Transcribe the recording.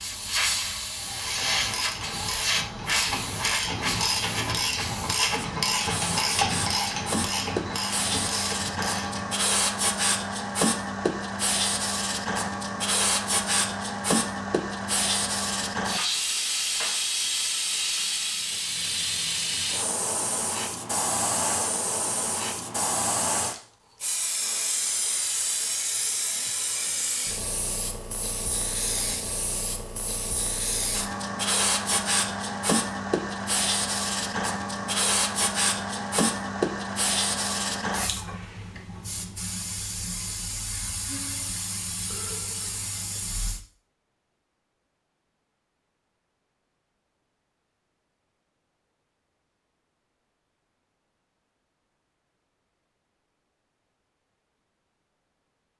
(no speech)